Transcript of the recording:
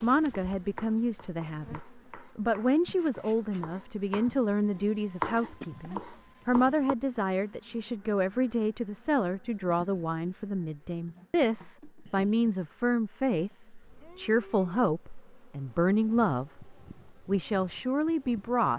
Monica had become used to the habit, but when she was old enough to begin to learn the duties of housekeeping, her mother had desired that she should go every day to the cellar to draw the wine for the midday meal. This, by means of firm faith, cheerful hope, and burning love, we shall surely be brought